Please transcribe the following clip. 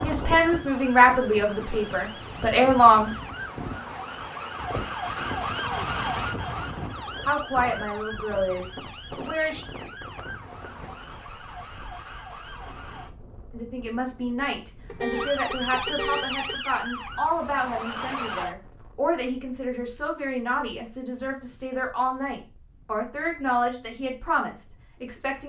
His pen was moving rapidly over the paper, but ere long... How quiet my little girl is. Where is she? And to think it must be night, and to fear that perhaps her papa had forgotten all about having sent her there, or that he considered her so very naughty as to deserve to stay there all night. Arthur acknowledged that he had promised, expecting